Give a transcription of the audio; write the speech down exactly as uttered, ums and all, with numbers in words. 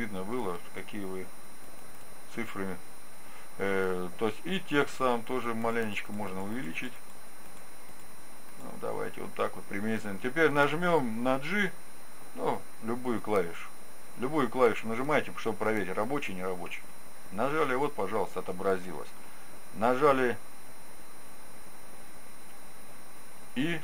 Видно было, какие вы цифры. Э, то есть и текст сам тоже маленечко можно увеличить. Ну, давайте вот так вот применительно. Теперь нажмем на G, ну, любую клавишу. Любую клавишу нажимаете, чтобы проверить, рабочий, не рабочий. Нажали, вот, пожалуйста, отобразилось. Нажали и